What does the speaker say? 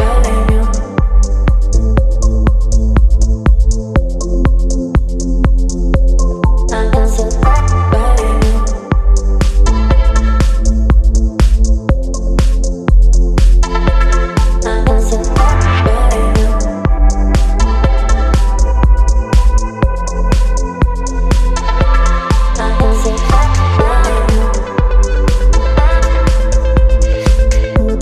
(no speech)